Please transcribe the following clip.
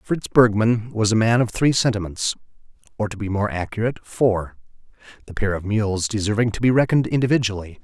Fritz Bergmann was a man of 3 sentiments, or to be more accurate, 4, the pair of mules deserving to be reckoned individually,